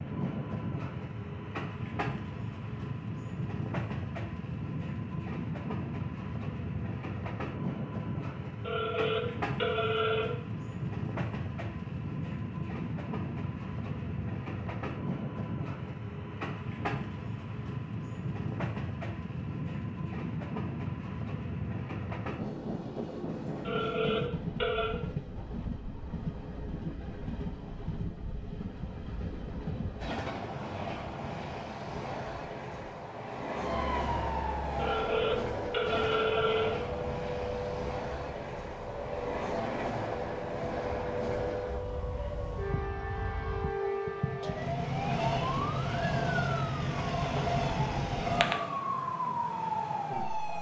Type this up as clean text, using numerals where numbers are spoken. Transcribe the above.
(no speech)